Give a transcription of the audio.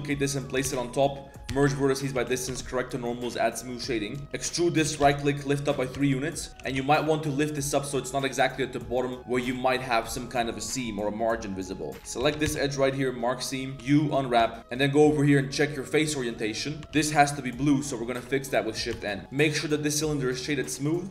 Locate this and place it on top. Merge vertices by distance, correct to normals, add smooth shading. Extrude this, right click, lift up by 3 units. And you might want to lift this up so it's not exactly at the bottom where you might have some kind of a seam or a margin visible. Select this edge right here, mark seam, U, unwrap, and then go over here and check your face orientation. This has to be blue, so we're going to fix that with Shift N. Make sure that this cylinder is shaded smooth.